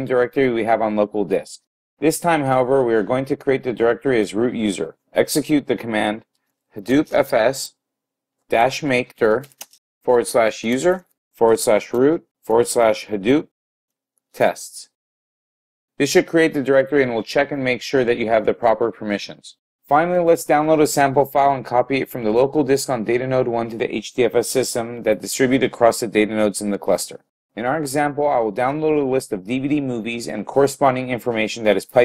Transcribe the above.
directory we have on local disk. This time, however, we are going to create the directory as root user. Execute the command hadoop fs -make dir /user /root /hadoop tests. This should create the directory and will check and make sure that you have the proper permissions. Finally, let's download a sample file and copy it from the local disk on Datanode 1 to the HDFS system that distribute across the data nodes in the cluster. In our example, I will download a list of DVD movies and corresponding information that is